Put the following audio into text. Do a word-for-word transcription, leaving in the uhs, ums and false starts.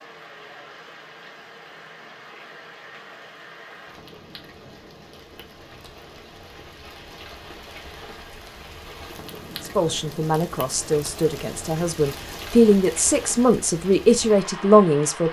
Expulsion from Manor Cross still stood against her husband, feeling that six months of reiterated longings for a